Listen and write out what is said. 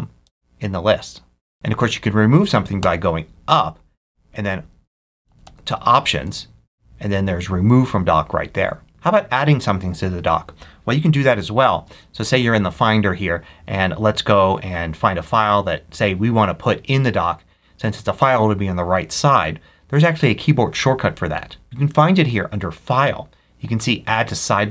in the list. And of course you can remove something by going up and then to Options, and then there's Remove from Dock right there. How about adding something to the dock? Well, you can do that as well. So say you're in the Finder here and let's go and find a file that say we want to put in the dock. Since it's a file, it'll be on the right side. There's actually a keyboard shortcut for that. You can find it here under File. You can see Add to Sidebar